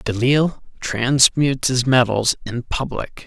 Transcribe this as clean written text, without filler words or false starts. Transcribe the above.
Delisle transmutes his metals in public.